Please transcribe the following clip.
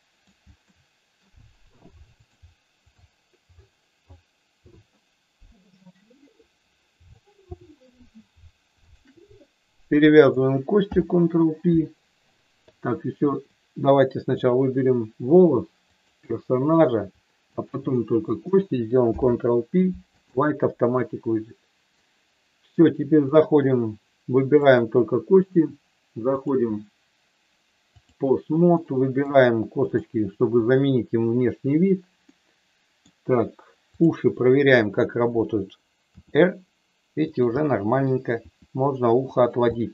Перевязываем кости, Ctrl-P. Так, еще давайте сначала выберем волос персонажа, а потом только кости. Сделаем Ctrl-P, Light Automatic Widget. Все, теперь заходим, выбираем только кости, заходим по Smooth, выбираем косточки, чтобы заменить им внешний вид. Так, уши проверяем, как работают R. Эти уже нормальненько. Можно ухо отводить.